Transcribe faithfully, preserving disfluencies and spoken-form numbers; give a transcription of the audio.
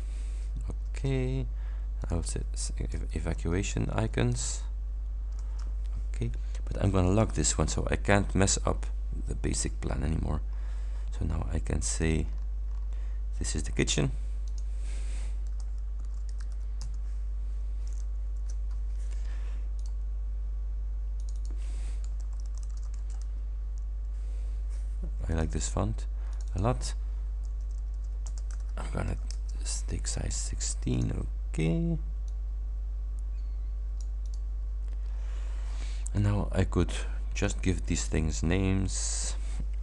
Okay, I will set ev evacuation icons. Okay, but I'm gonna lock this one so I can't mess up the basic plan anymore. So now I can say this is the kitchen. I like this font a lot. I'm gonna take size sixteen, okay. And now I could just give these things names.